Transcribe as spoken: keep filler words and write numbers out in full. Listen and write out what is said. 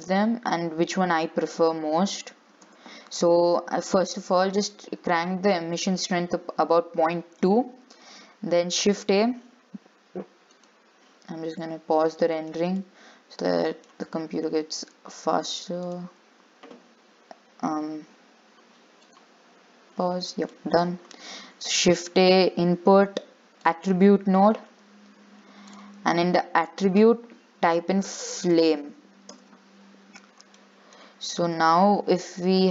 them and which one I prefer most. So uh, first of all, just crank the emission strength up about zero point two, then shift A. I'm just going to pause the rendering so that the computer gets faster. Um, pause. Yep, done. So shift A, input attribute node, and in the attribute type in flame. So now if we